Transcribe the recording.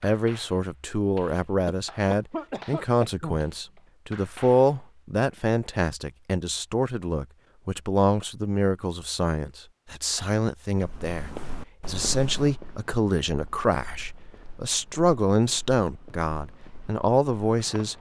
every sort of tool or apparatus had, in consequence, to the full that fantastic and distorted look which belongs to the miracles of science. That silent thing up there is essentially a collision, a crash, a struggle in stone. God and all the voices